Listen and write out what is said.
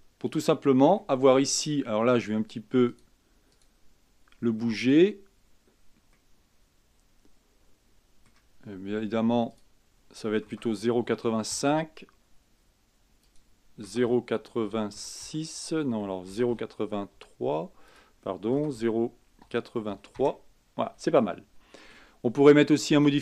pour tout simplement avoir ici, alors là je vais un petit peu le bouger. Bien évidemment, ça va être plutôt 0,85, 0,86, non alors 0,83, pardon, 0,83, voilà, c'est pas mal. On pourrait mettre aussi un modificateur